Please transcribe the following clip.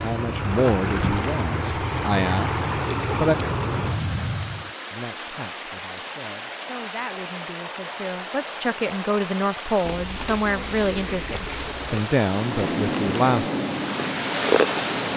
How much more did you want? I asked. But I met Cat, as I said. Oh, that wouldn't do, said Cyril. Let's chuck it and go to the North Pole or somewhere really interesting. And down, but with the last